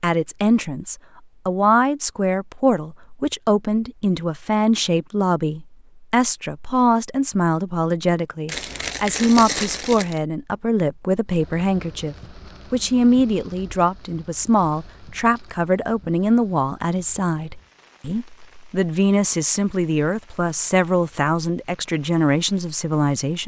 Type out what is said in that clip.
At its entrance, a wide square portal which opened into a fan-shaped lobby. Estra paused and smiled apologetically as he mopped his forehead and upper lip with a paper handkerchief, which he immediately dropped into a small, trap-covered opening in the wall at his side. That Venus is simply the Earth plus several thousand extra generations of civilization?